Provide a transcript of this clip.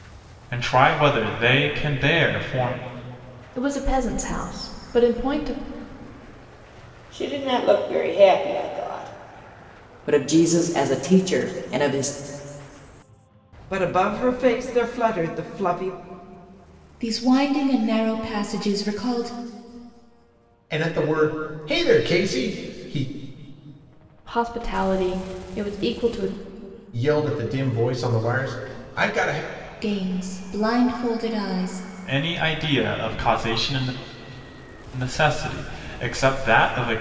and try whether they can there form. It was a peasant's house, but in point of... She did not look very happy, I thought. But of Jesus as a teacher, and of his... But above her face there fluttered the fluffy... These winding and narrow passages recalled... And at the word, "Hey there, Casey," he... Hospitality. It was equal to... Yelled at the dim voice on the wires, "I've got to..." Gains, blindfolded eyes. Any idea of causation and necessity, except that of a